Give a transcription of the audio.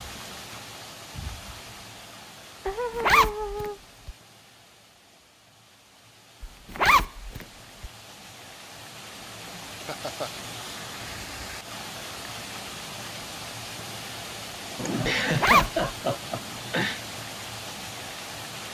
(no speech)